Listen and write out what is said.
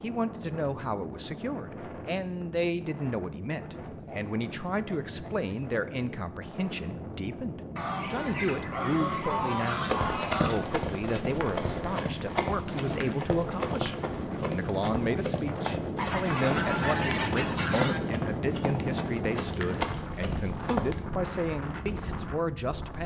He wanted to know how it was secured, and they didn't know what he meant. And when he tried to explain, their incomprehension deepened. Johnny Dooit moved quickly now, so quickly that they were astonished at the work he was able to accomplish. Von Nicolaon made a speech, telling them at what a great moment in Hadithian history they stood, and concluded by saying beasts were just pets.